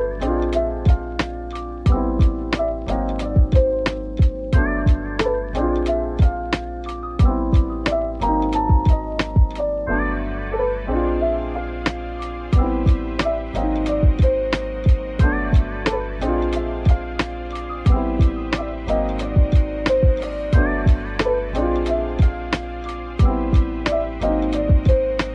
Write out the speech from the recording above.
(no speech)